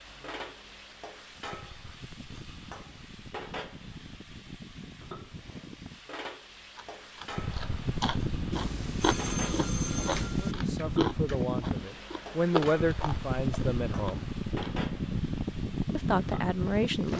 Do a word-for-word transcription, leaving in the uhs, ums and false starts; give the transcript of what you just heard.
or who suffer for the want of it, when the weather confines them at home. I have thought the admiration